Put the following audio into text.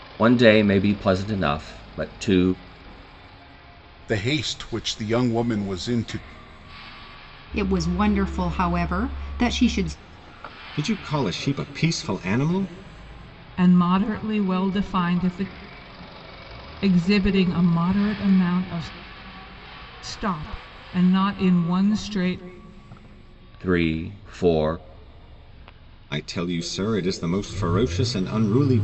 1 day may be pleasant enough, but 2... The haste which the young woman was into. It was wonderful, however, that she should... Did you call a sheep a peaceful animal? And moderately well defined if it... exhibiting a moderate amount of... stop, and not in one straight... 3, 4... I tell you, sir, it is the most ferocious and unruly